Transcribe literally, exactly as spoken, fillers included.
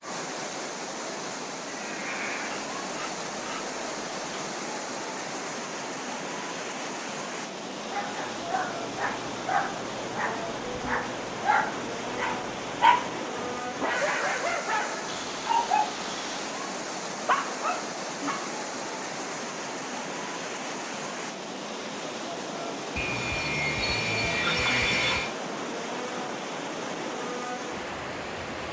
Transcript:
(no speech)